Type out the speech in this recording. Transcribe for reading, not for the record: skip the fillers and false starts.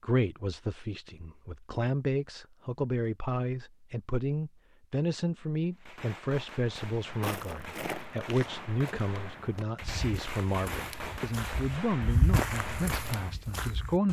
Great was the feasting, with clam bakes, huckleberry pies, and pudding, venison for meat, and fresh vegetables from our garden, at which newcomers could not cease from marveling. En förbanden något trespassed till Skåne.